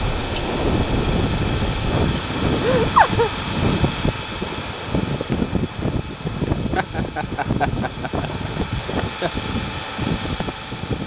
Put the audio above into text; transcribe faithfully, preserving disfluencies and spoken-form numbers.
(no speech)